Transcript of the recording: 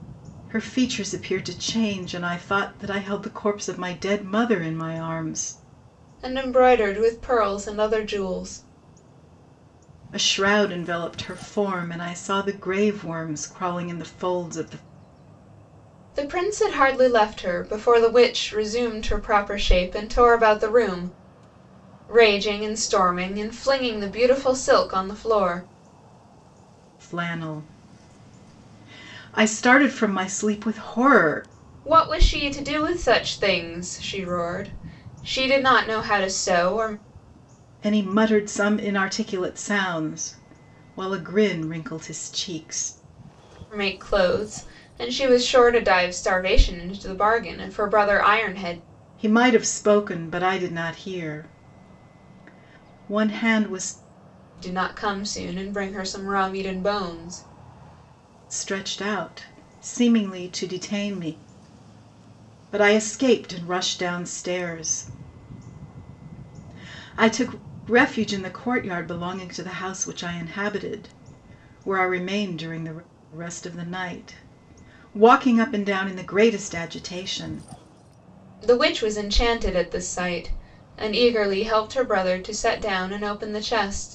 Her features appeared to change, and I thought that I held the corpse of my dead mother in my arms. And embroidered with pearls and other jewels. A shroud enveloped her form, and I saw the grave worms crawling in the folds of the... The prince had hardly left her before the witch resumed her proper shape and tore about the room, raging and storming and flinging the beautiful silk on the floor. Flannel. I started from my sleep with horror. What was she to do with such things? She roared. She did not know how to sew or... And he muttered some inarticulate sounds, while a grin wrinkled his cheeks. Make clothes, and she was sure to die of starvation into the bargain if her brother Ironhead... He might have spoken, but I did not hear. One hand was... Do not come soon and bring her some raw meat and bones. Stretched out, seemingly to detain me. But I escaped and rushed downstairs. I took refuge in the courtyard belonging to the house which I inhabited, where I remained during the rest of the night, walking up and down in the greatest agitation. The witch was enchanted at this sight, and eagerly helped her brother to set down and open the chest.